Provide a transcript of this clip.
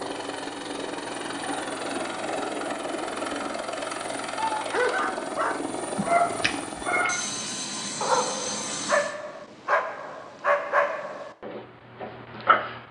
(no speech)